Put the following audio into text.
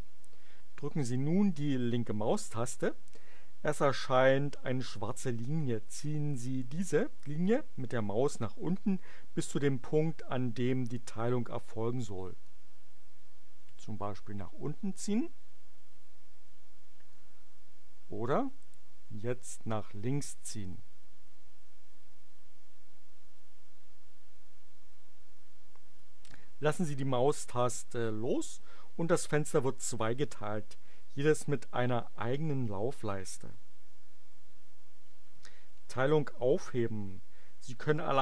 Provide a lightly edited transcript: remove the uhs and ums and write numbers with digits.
Drücken Sie nun die linke Maustaste. Es erscheint eine schwarze Linie. Ziehen Sie diese Linie mit der Maus nach unten bis zu dem Punkt, an dem die Teilung erfolgen soll. Zum Beispiel nach unten ziehen oder jetzt nach links ziehen. Lassen Sie die Maustaste los und das Fenster wird zweigeteilt. Jedes mit einer eigenen Laufleiste. Teilung aufheben. Sie können alle